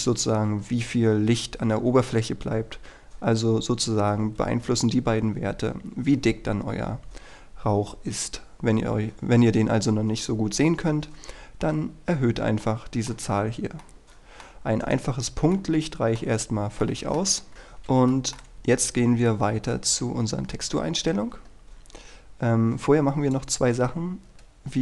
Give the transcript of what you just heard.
sozusagen, wie viel Licht an der Oberfläche bleibt. Also sozusagen beeinflussen die beiden Werte, wie dick dann euer Rauch ist. Wenn ihr den also noch nicht so gut sehen könnt, dann erhöht einfach diese Zahl hier. Ein einfaches Punktlicht reicht erstmal völlig aus. Und jetzt gehen wir weiter zu unseren Textureinstellungen. Vorher machen wir noch zwei Sachen.